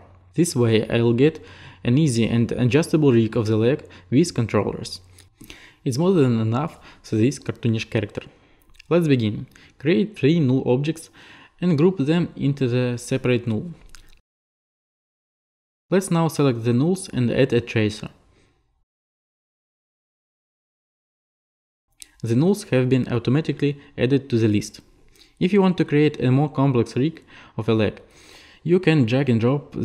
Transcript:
This way I'll get an easy and adjustable rig of the leg with controllers. It's more than enough for this cartoonish character. Let's begin. Create 3 null objects and group them into the separate null. Let's now select the nulls and add a tracer. The nulls have been automatically added to the list. If you want to create a more complex rig of a leg, you can drag and drop